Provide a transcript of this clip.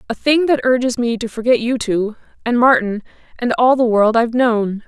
a thing that urges me to forget you two, and Martin, and all the world I've known.